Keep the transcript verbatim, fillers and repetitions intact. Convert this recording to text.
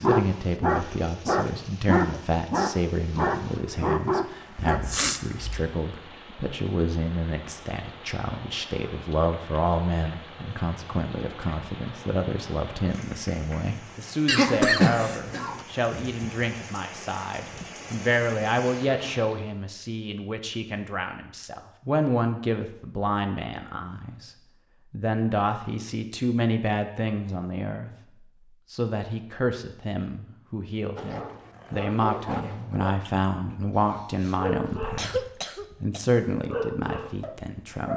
sitting at table with the officers and tearing the fat, savory mutton with his hands, now that the grease trickled. Pétya was in an ecstatic, childish state of love for all men, and consequently of confidence that others loved him in the same way. The soothsayer, however, shall eat and drink at my side, and verily I will yet show him a sea in which he can drown himself. When one giveth the blind man eyes, then doth he see too many bad things on the earth, so that he curseth him who healed him. They mocked me when I found and walked in mine own path, and certainly did my feet then tremble.